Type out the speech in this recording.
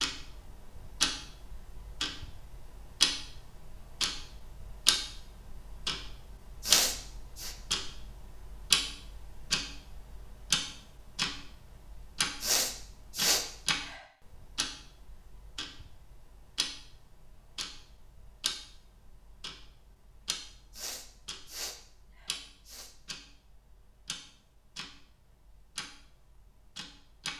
(no speech)